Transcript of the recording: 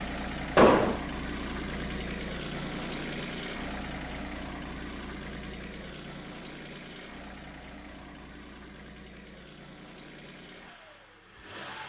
(no speech)